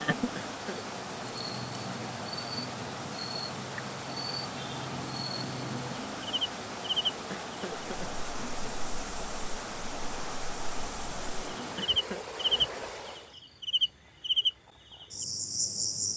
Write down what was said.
(no speech)